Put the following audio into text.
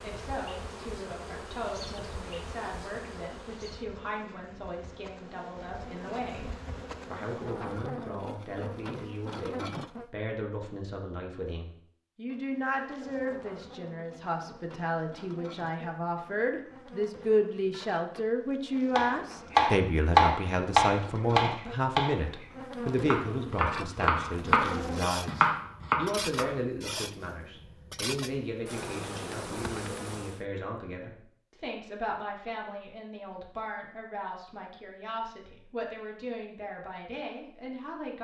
If so, the two little front toes must have made sad work of it, with the two hind ones always getting doubled up in the way. For how could a woman draw delicately as you did, bear the roughness of life within? You do not deserve this generous hospitality which I have offered, this goodly shelter which you ask. Gabriel had not beheld the sight for more than half a minute, when the vehicle was brought to a standstill just under his eyes. He ought to learn a little of such matters. A young lady of education should not be leaving money affairs altogether. Things about my family in the old barn aroused my curiosity, what they were doing there by day, and how they got